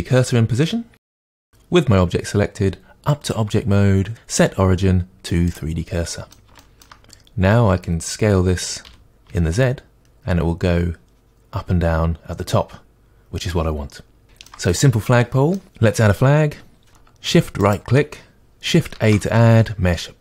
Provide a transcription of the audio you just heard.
cursor in position. With my object selected, up to object mode, set origin to 3D cursor. Now I can scale this in the Z and it will go up and down at the top, which is what I want. So simple flagpole, let's add a flag, shift right click, shift A to add, mesh